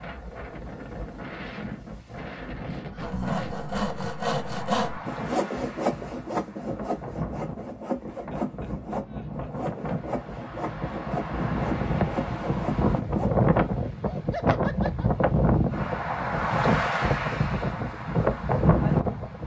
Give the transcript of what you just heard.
(no speech)